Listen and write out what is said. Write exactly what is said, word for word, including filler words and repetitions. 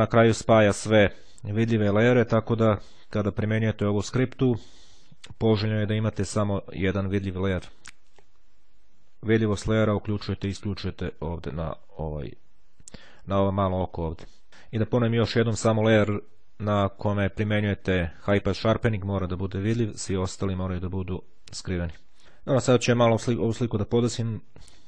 Na kraju spaja sve vidljive layere, tako da kada primjenjujete ovu skriptu, poželjno je da imate samo jedan vidljiv layer. Vidljivost layera uključujete i isključujete ovdje na, ovaj, na ovo malo oko ovdje. I da ponovim još jednom, samo layer na kome primjenjujete high pass sharpening mora da bude vidljiv, svi ostali moraju da budu skriveni. No, sada ću malo ovu sliku da podesim.